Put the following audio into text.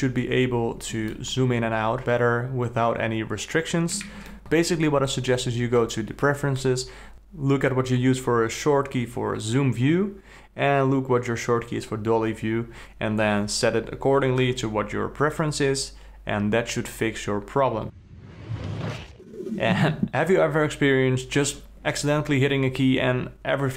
should be able to zoom in and out better without any restrictions. Basically what I suggest is you go to the preferences, look at what you use for a short key for zoom view, and look what your short key is for dolly view, and then set it accordingly to what your preference is, and that should fix your problem. And have you ever experienced just accidentally hitting a key and everything